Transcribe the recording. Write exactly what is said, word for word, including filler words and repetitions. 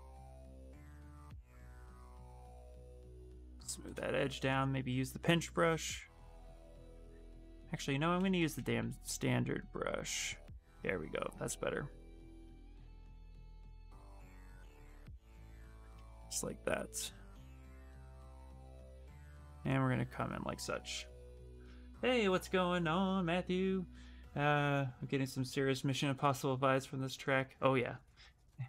Smooth that edge down, maybe use the pinch brush. Actually, no, I'm going to use the damn standard brush. There we go, that's better. Just like that. And we're going to come in like such. Hey, what's going on, Matthew? Uh, I'm getting some serious Mission Impossible vibes from this track. Oh yeah.